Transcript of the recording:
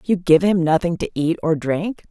You give him nothing to eat or drink?